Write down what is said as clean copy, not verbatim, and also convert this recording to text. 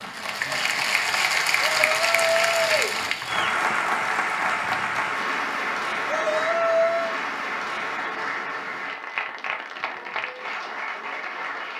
(no speech)